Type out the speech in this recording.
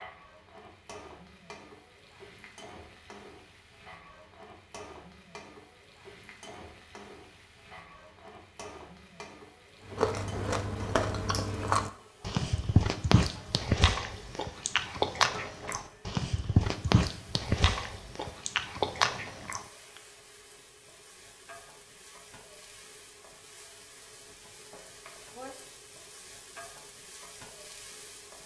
(no speech)